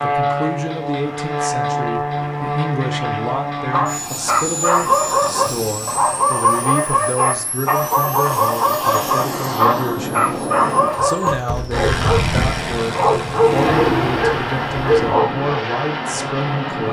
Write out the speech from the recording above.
the conclusion of the 18th century, the English had locked their hospitable store for the relief of those driven from their homes by the political revolution. So now they had not backward or to the victims of a more widespread